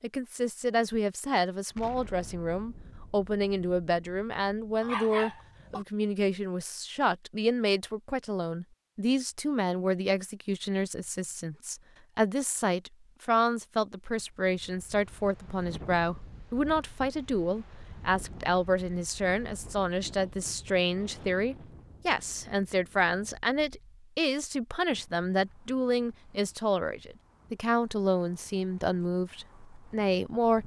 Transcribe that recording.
It consisted, as we have said, of a small dressing room opening into a bedroom, and when the door of communication was shut, the inmates were quite alone. These 2 men were the executioner's assistants. At this sight, Franz felt the perspiration start forth upon his brow. "You would not fight a duel?" asked Albert in his turn, astonished at this strange theory. "Yes," answered Franz, "and it is to punish them that dueling is tolerated." The Count alone seemed unmoved. Nay, more,